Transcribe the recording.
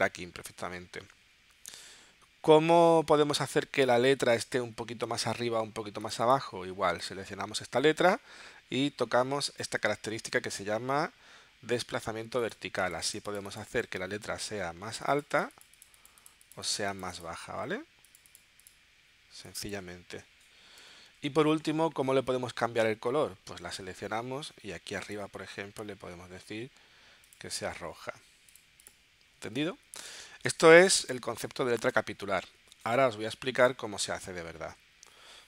stacking perfectamente. ¿Cómo podemos hacer que la letra esté un poquito más arriba o un poquito más abajo? Igual, seleccionamos esta letra y tocamos esta característica que se llama desplazamiento vertical. Así podemos hacer que la letra sea más alta o sea más baja, ¿vale? Sencillamente. Y por último, ¿cómo le podemos cambiar el color? Pues la seleccionamos y aquí arriba, por ejemplo, le podemos decir que sea roja. ¿Entendido? Esto es el concepto de letra capitular. Ahora os voy a explicar cómo se hace de verdad.